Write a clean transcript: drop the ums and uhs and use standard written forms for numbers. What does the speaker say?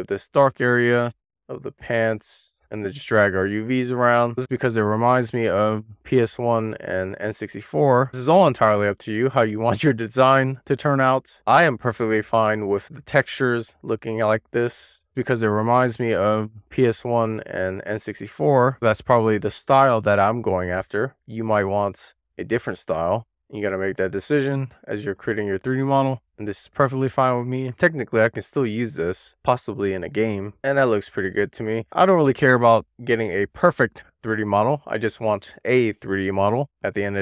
this dark area of the pants and then just drag our UVs around. This is because it reminds me of PS1 and N64. This is all entirely up to you how you want your design to turn out. I am perfectly fine with the textures looking like this because it reminds me of PS1 and N64. That's probably the style that I'm going after. You might want a different style. You gotta make that decision as you're creating your 3D model, and this is perfectly fine with me. Technically, I can still use this, possibly in a game, and that looks pretty good to me. I don't really care about getting a perfect 3D model. I just want a 3D model at the end of